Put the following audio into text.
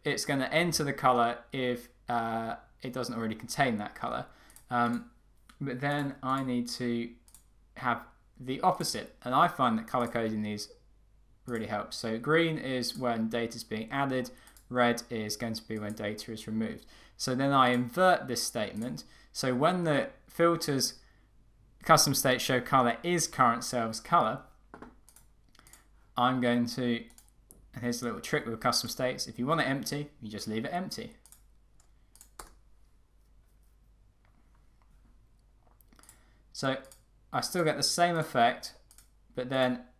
it's going to enter the color if it doesn't already contain that color. But then I need to have the opposite, and I find that color coding these really helps. So green is when data is being added, red is going to be when data is removed. So then I invert this statement. So when the filters custom state show color is current cells color, I'm going to, and here's a little trick with custom states, if you want it empty, you just leave it empty. So I still get the same effect, but then